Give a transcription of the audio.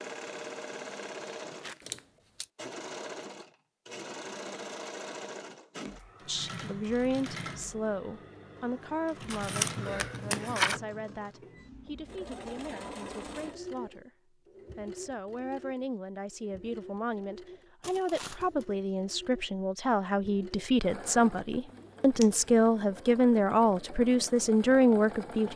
Luxuriant, slow. On the carved marble to Lord Cornwallis I read that he defeated the Americans with great slaughter. And so, wherever in England I see a beautiful monument, I know that probably the inscription will tell how he defeated somebody. Talent and skill have given their all to produce this enduring work of beauty.